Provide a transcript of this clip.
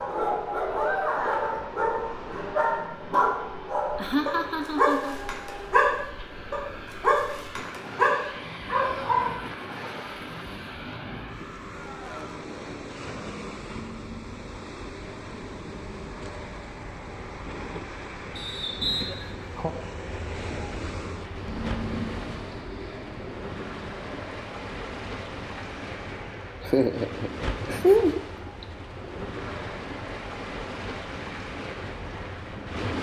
(no speech)